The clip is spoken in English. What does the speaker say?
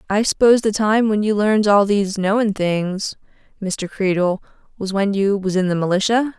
I suppose the time when you learned all these knowin' things, Mr. Creedle, was when you was in the militia?